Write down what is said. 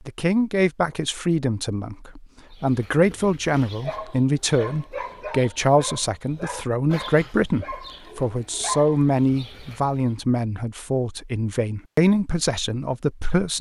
The king gave back his freedom to Monk, and the grateful general, in return, gave Charles II the throne of Great Britain, for which so many valiant men had fought in vain. Gaining possession of the personal